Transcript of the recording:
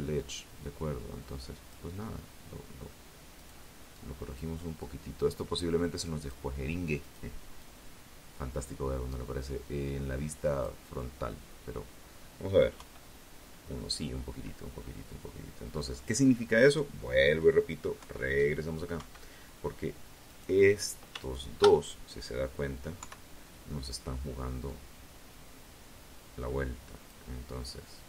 Edge, ¿de acuerdo? Entonces, pues nada, lo corregimos un poquitito. Esto posiblemente se nos descuajeringue. Fantástico verbo, ¿no le parece? En la vista frontal, pero vamos a ver. Sí, un poquitito. Entonces, ¿qué significa eso? Vuelvo y repito, regresamos acá, porque estos dos, si se da cuenta, nos están jugando la vuelta. Entonces,